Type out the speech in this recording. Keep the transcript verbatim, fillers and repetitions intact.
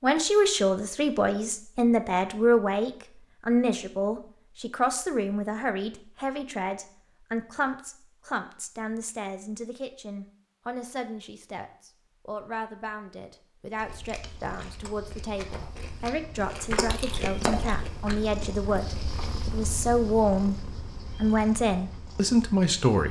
When she was sure the three boys in the bed were awake and miserable, she crossed the room with a hurried, heavy tread and clumped, clumped down the stairs into the kitchen. On a sudden she stepped, or rather bounded, with outstretched arms towards the table. Eric dropped his ragged coat and cap on the edge of the wood. It was so warm, and went in. Listen to my story.